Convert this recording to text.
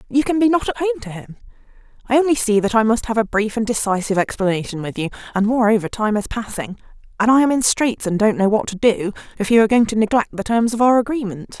You can be not at home to him. I only see that I must have a brief and decisive explanation with you, and moreover time is passing, and I am in straits and don't know what to do if you are going to neglect the terms of our agreement.